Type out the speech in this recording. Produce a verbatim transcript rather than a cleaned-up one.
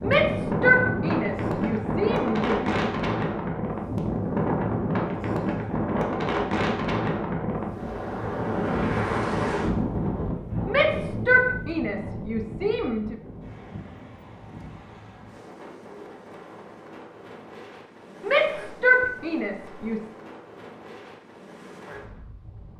Mister Venus, you seem new. Mister Venus, you seem to... Mister Venus, you...